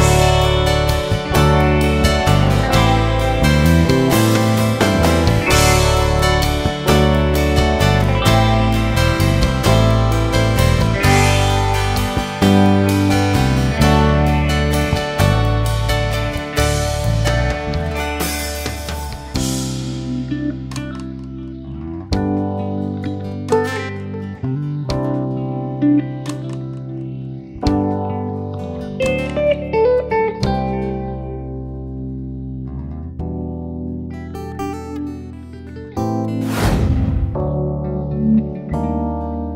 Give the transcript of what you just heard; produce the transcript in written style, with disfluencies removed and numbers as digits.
(no speech)